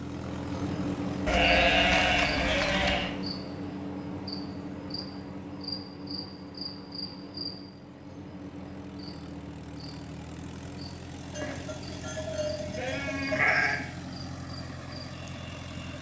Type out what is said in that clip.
(no speech)